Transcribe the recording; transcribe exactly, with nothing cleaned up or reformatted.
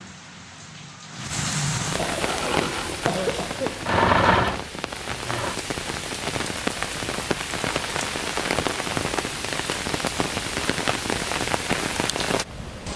(no speech)